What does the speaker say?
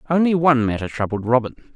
Only one matter troubled Robin.